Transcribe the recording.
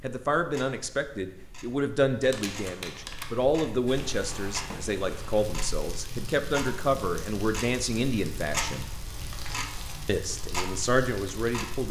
Had the fire been unexpected, it would have done deadly damage, but all of the Winchesters, as they like to call themselves, had kept under cover and were dancing Indian fashion. And when the sergeant was ready to pull the